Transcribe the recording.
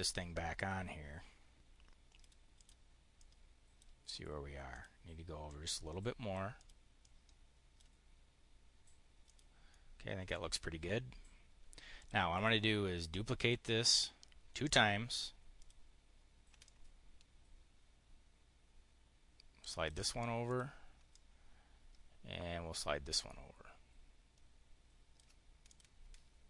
this thing back on here. See where we are. Need to go over just a little bit more. Okay, I think that looks pretty good. Now what I'm going to do is duplicate this 2 times. Slide this one over, and we'll slide this one over.